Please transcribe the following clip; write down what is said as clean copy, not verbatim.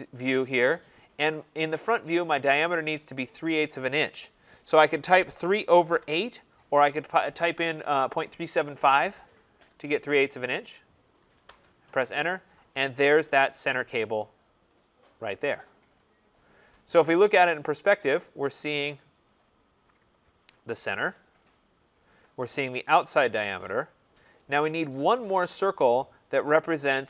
view here, and in the front view my diameter needs to be 3/8 of an inch. So I could type 3/8, or I could type in 0.375 to get 3/8 of an inch. Press enter, and there's that center cable right there. So if we look at it in perspective, we're seeing the center, we're seeing the outside diameter. Now we need one more circle that represents